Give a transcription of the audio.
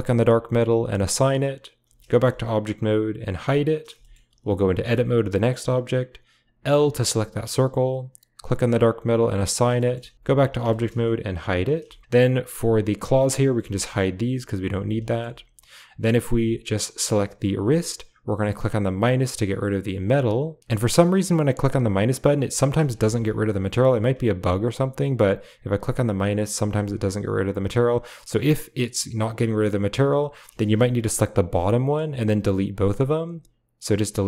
click on the dark metal and assign it, go back to object mode and hide it. We'll go into edit mode of the next object, L to select that circle, click on the dark metal and assign it, go back to object mode and hide it. Then for the claws here, we can just hide these because we don't need that. Then if we just select the wrist, we're going to click on the minus to get rid of the metal. And for some reason, when I click on the minus button, it sometimes doesn't get rid of the material. It might be a bug or something, but if I click on the minus, sometimes it doesn't get rid of the material. So if it's not getting rid of the material, then you might need to select the bottom one and then delete both of them. So just delete